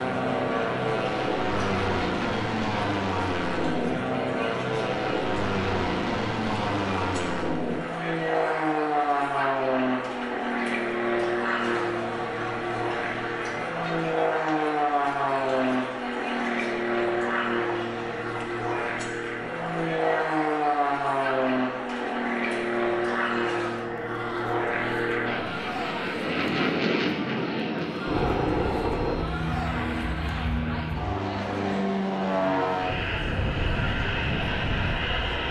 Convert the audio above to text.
(no speech)